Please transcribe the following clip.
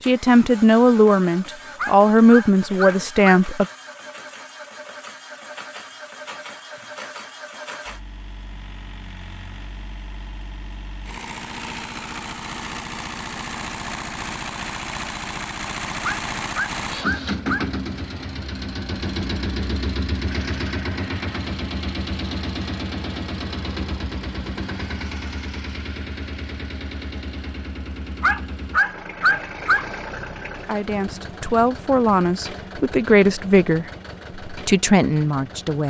She attempted no allurement. All her movements wore the stamp of I danced 12 forlanas with the greatest vigor. To Trenton marched away.